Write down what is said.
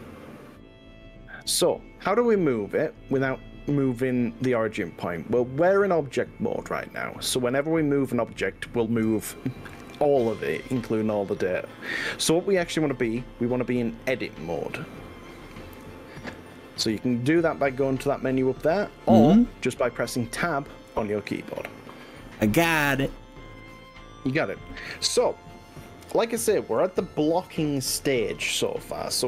So, how do we move it without moving the origin point? Well, we're in object mode right now, so whenever we move an object, we'll move all of it, including all the data. So what we actually want to be in edit mode. So you can do that by going to that menu up there, or just by pressing tab on your keyboard. I got it. You got it. So, like I said, we're at the blocking stage so far. So